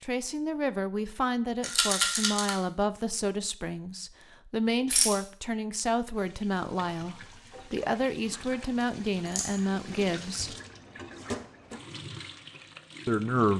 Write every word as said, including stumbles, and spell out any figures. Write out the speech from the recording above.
Tracing the river, we find that it forks a mile above the Soda Springs, the main fork turning southward to Mount Lyell, the other eastward to Mount Dana and Mount Gibbs. Their nerve